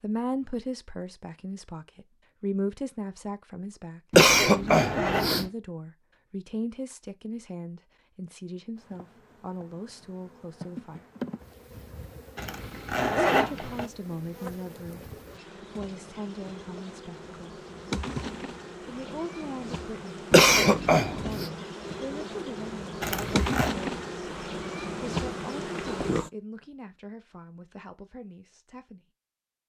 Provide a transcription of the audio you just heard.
The man put his purse back in his pocket, removed his knapsack from his back, opened the door, retained his stick in his hand, and seated himself on a low stool close to the fire. The soldier paused a moment in the room before this tender and common spectacle. In the old land of Britain, there lived a woman who spent all her days in looking after her farm with the help of her niece, Stephanie.